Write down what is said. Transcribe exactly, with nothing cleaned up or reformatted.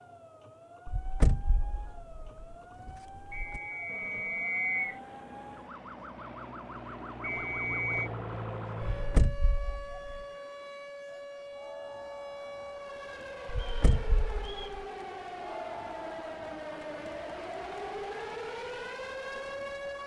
(no speech)